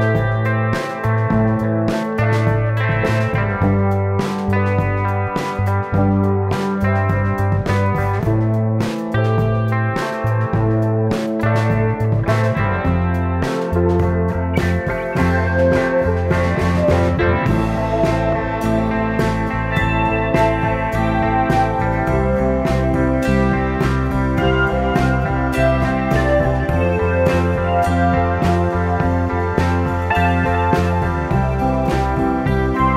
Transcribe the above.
(no speech)